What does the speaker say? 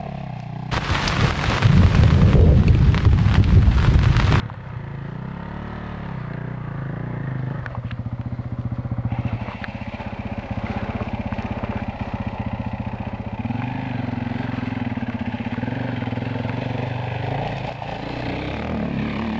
(no speech)